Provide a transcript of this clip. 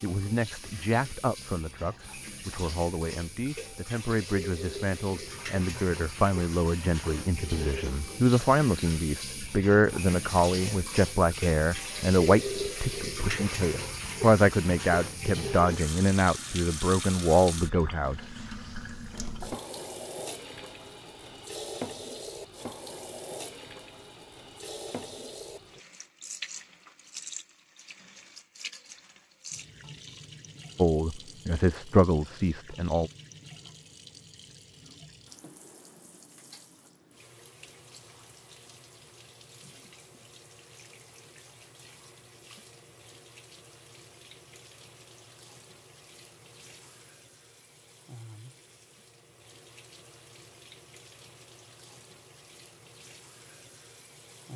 It was next jacked up from the trucks, which were hauled away empty, the temporary bridge was dismantled, and the girder finally lowered gently into position. He was a fine-looking beast, bigger than a collie with jet black hair and a white, stick-pushing tail. As far as I could make out, he kept dodging in and out through the broken wall of the goat house. Old, as his struggles ceased and all.